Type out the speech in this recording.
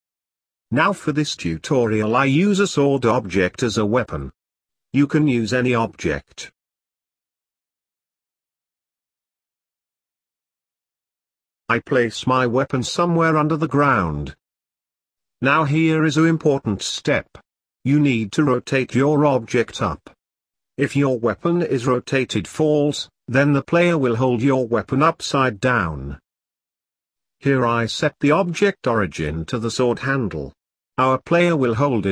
Now for this tutorial I use a sword object as a weapon. You can use any object. I place my weapon somewhere under the ground. Now here is an important step. You need to rotate your object up. If your weapon is rotated false, then the player will hold your weapon upside down. Here I set the object origin to the sword handle. Our player will hold it